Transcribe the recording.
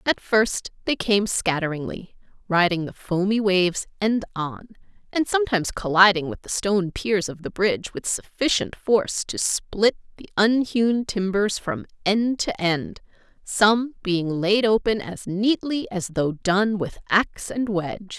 At first, they came scatteringly, riding the foamy waves end on, and sometimes colliding with the stone piers of the bridge with sufficient force to split the unhewn timbers from end to end, some being laid open as neatly as though done with axe and wedge.